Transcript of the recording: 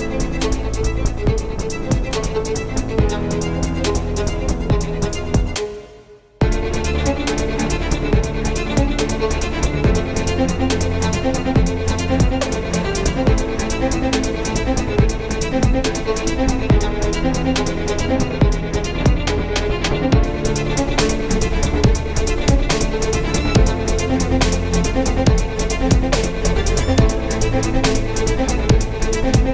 (no speech)